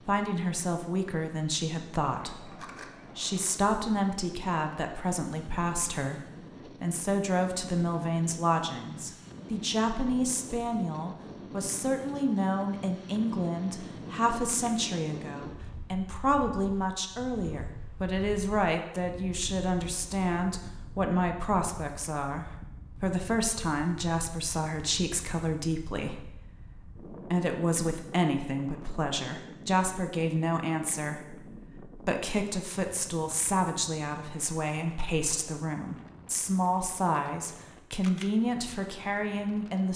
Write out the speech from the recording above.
finding herself weaker than she had thought. She stopped an empty cab that presently passed her, and so drove to the Milvains' lodgings. The Japanese Spaniel was certainly known in England half a century ago, and probably much earlier. But it is right that you should understand what my prospects are. For the first time, Jasper saw her cheeks color deeply, and it was with anything but pleasure. Jasper gave no answer, but kicked a footstool savagely out of his way and paced the room. Small size, convenient for carrying in the